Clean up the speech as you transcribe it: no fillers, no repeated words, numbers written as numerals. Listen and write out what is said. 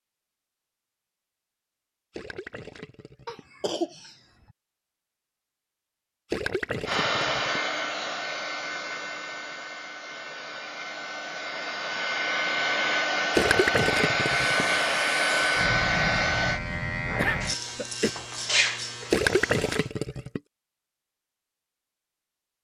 (no speech)